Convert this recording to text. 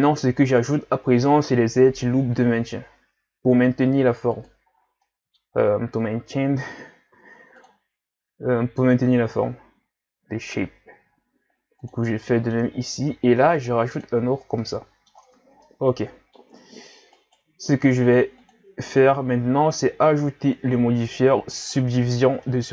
Non, ce que j'ajoute à présent, c'est les edge loop de maintien pour maintenir la forme. Pour maintenir la forme des shapes. Du coup, j'ai fait de même ici et là, je rajoute un autre comme ça. Ok. Ce que je vais faire maintenant, c'est ajouter le modifier subdivision dessus.